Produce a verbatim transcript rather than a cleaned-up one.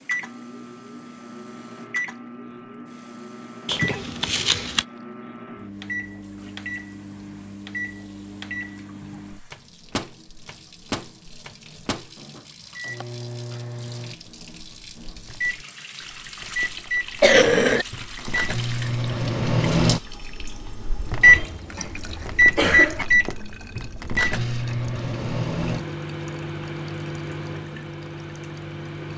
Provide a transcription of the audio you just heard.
(no speech)